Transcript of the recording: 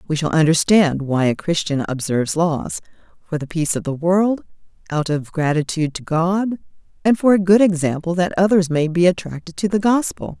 we shall understand why a Christian observes laws, for the peace of the world, out of gratitude to God, and for a good example that others may be attracted to the gospel.